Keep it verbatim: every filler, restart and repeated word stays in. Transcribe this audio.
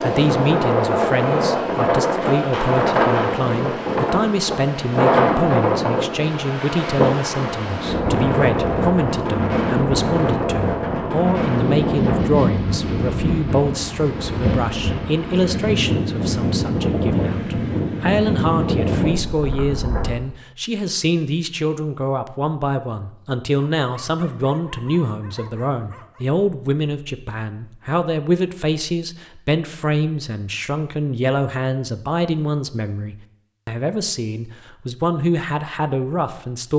At these meetings of friends, artistically or poetically inclined, the time is spent in making poems and exchanging witty telling sentiments, to be read, commented on, and responded to, or in the making of drawings with a few bold strokes of the brush, in illustrations of some subject given out. Hale and hearty at threescore years and ten, she has seen these children grow up one by one, until now some have gone to new homes of their own. The old women of Japan, how their withered faces, bent frames, and shrunken yellow hands abide in one's memory, I have ever seen was one who had had a rough and stormy